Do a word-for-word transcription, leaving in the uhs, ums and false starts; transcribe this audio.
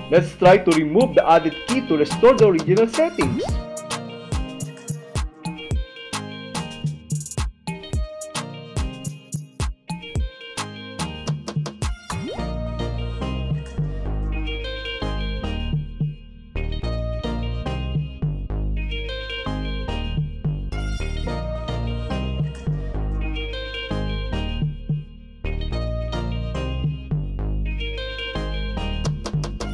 Let's try to remove the added key to restore the original settings.